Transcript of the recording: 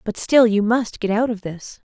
But still you must get out of this.